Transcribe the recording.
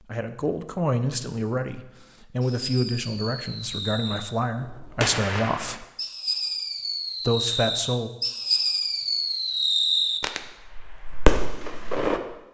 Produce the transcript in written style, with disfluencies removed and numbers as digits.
I had a gold coin instantly ready, and with a few additional directions regarding my flyer, I started off. Those fat souls.